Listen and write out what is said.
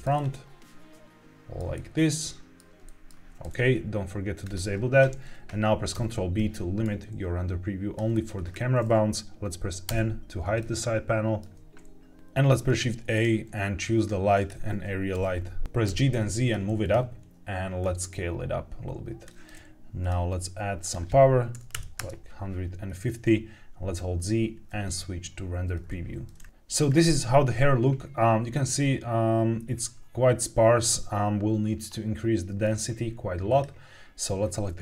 front like this. Okay, don't forget to disable that. And now press Ctrl B to limit your render preview only for the camera bounce. Let's press N to hide the side panel. And let's press Shift A and choose the light and area light. Press G then Z and move it up. And let's scale it up a little bit. Now let's add some power, like 150. Let's hold Z and switch to render preview. So this is how the hair look. You can see it's quite sparse. We'll need to increase the density quite a lot. So let's select